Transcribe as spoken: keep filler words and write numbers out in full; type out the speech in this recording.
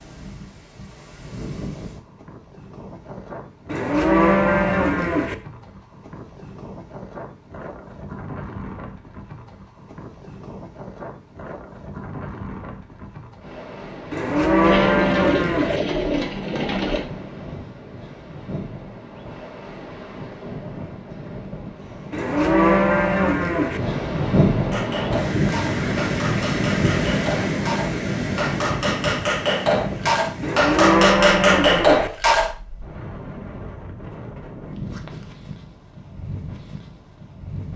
(no speech)